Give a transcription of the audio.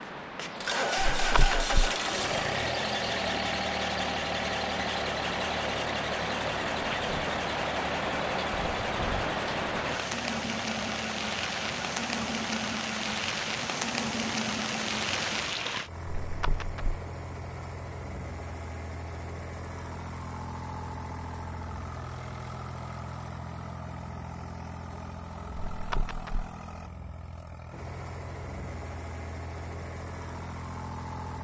(no speech)